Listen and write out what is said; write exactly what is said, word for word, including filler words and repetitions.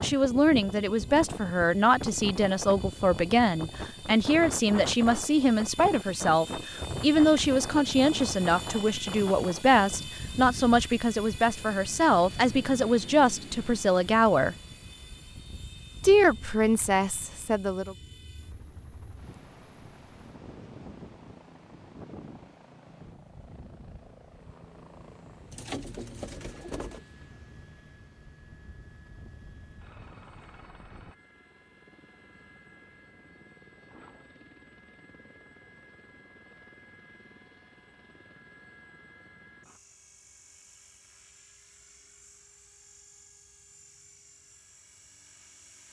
She was learning that it was best for her not to see Dennis Oglethorpe again, and here it seemed that she must see him in spite of herself, even though she was conscientious enough to wish to do what was best, not so much because it was best for herself, as because it was just to Priscilla Gower. "Dear princess," said the little...